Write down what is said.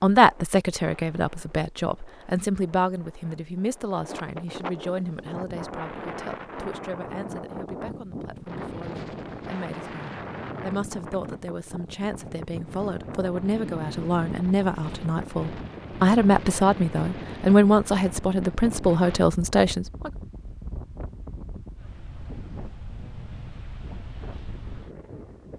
On that, the secretary gave it up as a bad job, and simply bargained with him that if he missed the last train, he should rejoin him at Halliday's private hotel, to which Drebber answered that he would be back on the platform before 11, and made his way. They must have thought that there was some chance of their being followed, for they would never go out alone, and never after nightfall. I had a map beside me, though, and when once I had spotted the principal hotels and stations...